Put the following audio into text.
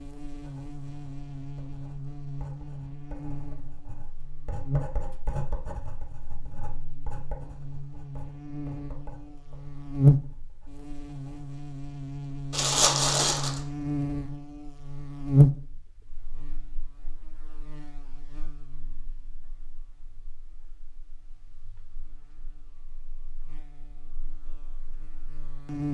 (no speech)